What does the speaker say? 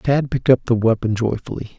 Tad picked up the weapon joyfully.